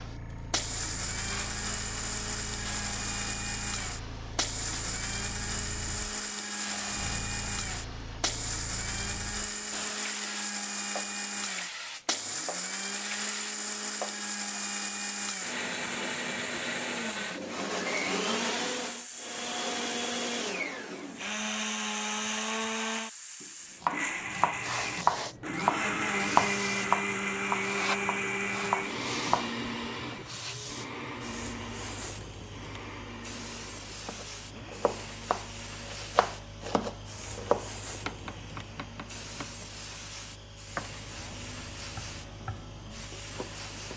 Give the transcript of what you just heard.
(no speech)